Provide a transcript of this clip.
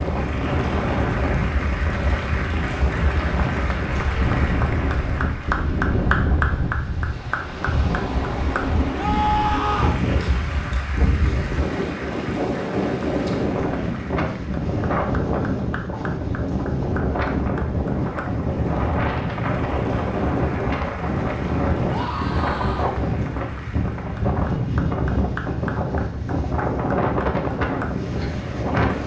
(no speech)